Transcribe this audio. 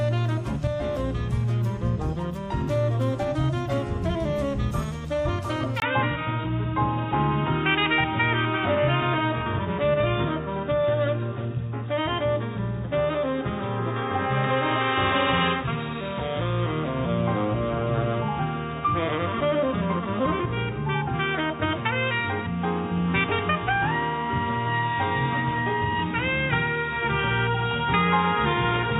(no speech)